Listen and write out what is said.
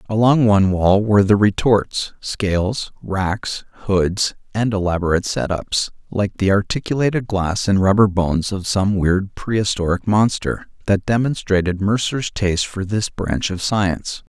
Along one wall were the retorts, scales, racks, hoods, and elaborate setups, like the articulated glass and rubber bones of some weird prehistoric monster, that demonstrated Mercer's taste for this branch of science.